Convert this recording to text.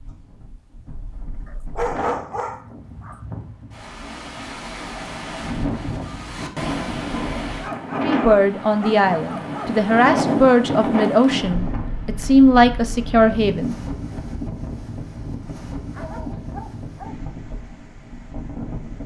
Bird on the island. To the harassed birds of mid-ocean, it seemed like a secure haven.